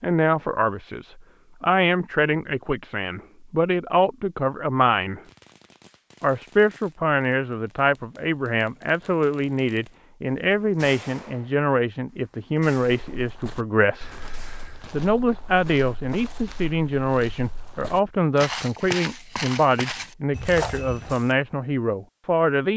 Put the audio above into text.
And now for Arbutus. I am treading a quicksand, but it ought to cover a mine. Our spiritual pioneers of the type of Abraham absolutely needed in every nation and generation if the human race is to progress. The noblest ideals in each succeeding generation are often thus concretely embodied in the character of some national hero. For to these